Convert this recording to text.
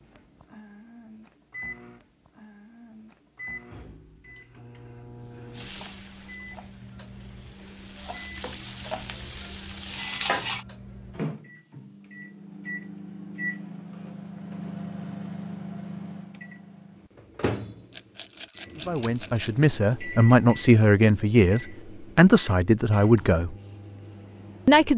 and If I went, I should miss her and might not see her again for years, and decided that I would go. And I could